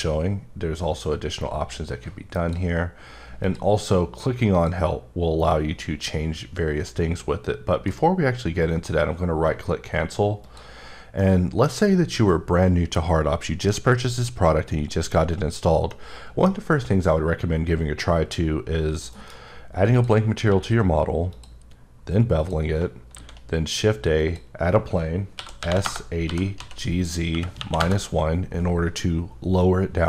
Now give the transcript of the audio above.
showing. There's also additional options that could be done here. And also clicking on help will allow you to change various things with it. But before we actually get into that, I'm going to right click cancel. And let's say that you were brand new to HardOps, you just purchased this product and you just got it installed. One of the first things I would recommend giving a try to is adding a blank material to your model, then beveling it, then Shift A, add a plane, S80 GZ -1 in order to lower it down